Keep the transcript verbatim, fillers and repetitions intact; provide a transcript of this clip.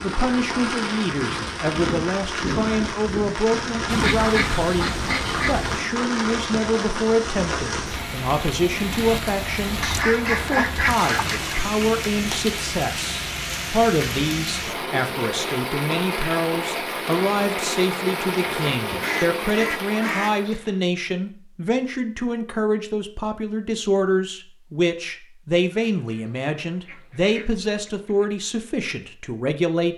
The punishment of leaders is ever the last triumph over a broken and routed party, but surely was never before attempted, in opposition to a faction, during the full tide of power and success. Part of these, after escaping many perils, arrived safely to the king. Their credit ran high with the nation, ventured to encourage those popular disorders, which, they vainly imagined, they possessed authority sufficient to regulate